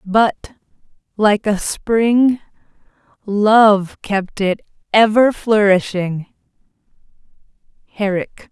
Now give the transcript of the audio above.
But, like a spring, love kept it ever flourishing. Herrick.